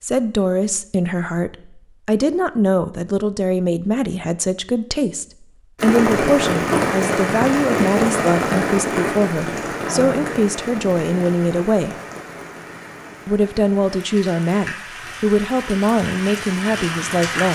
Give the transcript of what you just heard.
said Doris in her heart. I did not know that little Dairy Maid Mattie had such good taste. And in proportion as the value of Mattie's love increased before her, so increased her joy in winning it away. Would have done well to choose our Mattie, who would help him on and make him happy his life long.